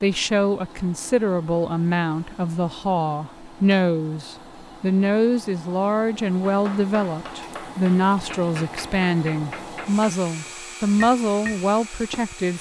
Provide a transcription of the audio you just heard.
They show a considerable amount of the haw. Nose. The nose is large and well developed, the nostrils expanding. Muzzle. The muzzle well protected